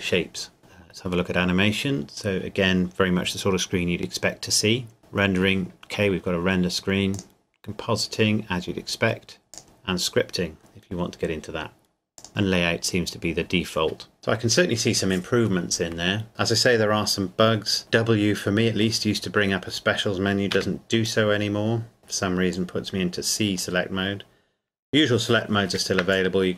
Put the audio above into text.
shapes. Let's have a look at animation. So again, very much the sort of screen you'd expect to see. Rendering, okay, we've got a render screen. Compositing, as you'd expect. And scripting, if you want to get into that. And layout seems to be the default. So I can certainly see some improvements in there. As I say, there are some bugs. W, for me at least, used to bring up a specials menu, doesn't do so anymore. For some reason puts me into C select mode. Usual select modes are still available. You